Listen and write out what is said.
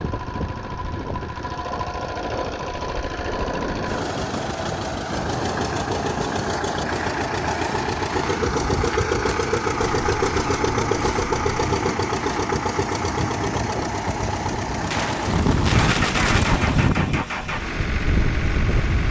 (no speech)